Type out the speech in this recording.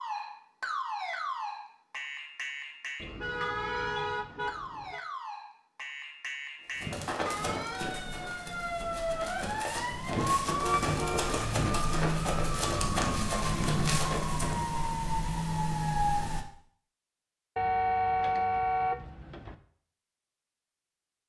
(no speech)